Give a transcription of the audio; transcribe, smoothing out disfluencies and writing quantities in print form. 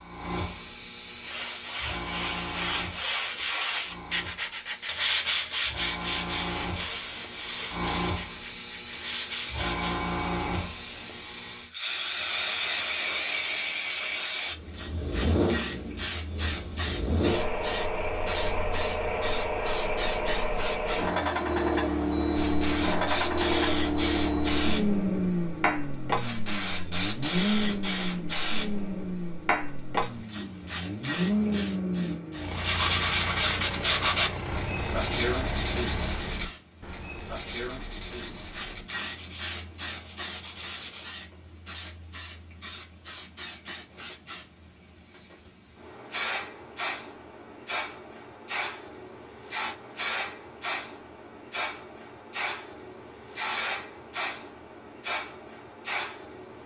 (no speech)